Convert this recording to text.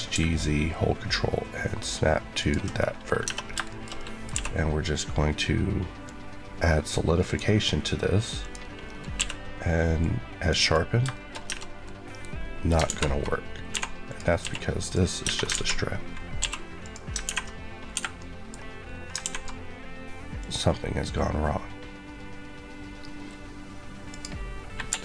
GZ, hold control and snap to that vert. And we're just going to add solidification to this, and as sharpen, not gonna work. And that's because this is just a strip. Something has gone wrong.